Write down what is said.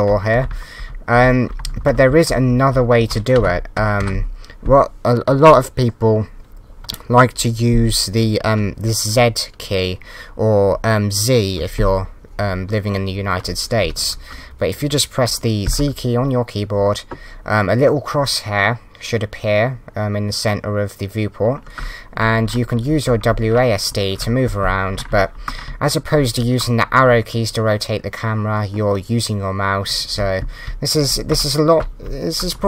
here. But there is another way to do it. What a lot of people like to use the Z key, or Z if you're living in the United States. But if you just press the Z key on your keyboard, a little crosshair should appear in the center of the viewport, and you can use your WASD to move around. But as opposed to using the arrow keys to rotate the camera, you're using your mouse. So this is